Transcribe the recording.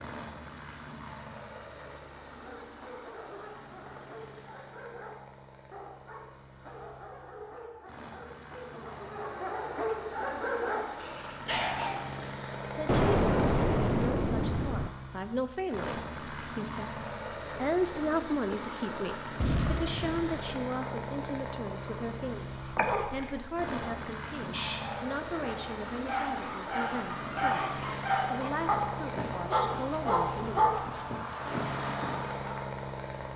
I've no family, he said, and enough money to keep me. It was shown that she was on intimate terms with her family, and would hardly have concealed an operation of any gravity from them, for the last silver bar alone in the world.